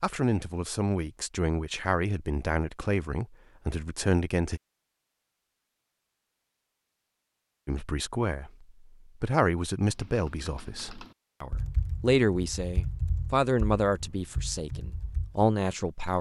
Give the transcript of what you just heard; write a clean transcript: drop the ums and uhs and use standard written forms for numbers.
After an interval of some weeks, during which Harry had been down at Clavering and had returned again to Bloomsbury Square, but Harry was at Mr. Bailby's office. Later we say, Father and Mother are to be forsaken. All natural power